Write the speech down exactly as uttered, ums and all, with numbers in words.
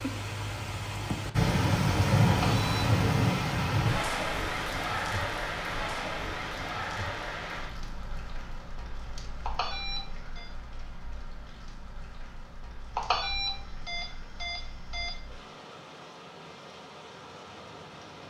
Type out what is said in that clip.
(no speech)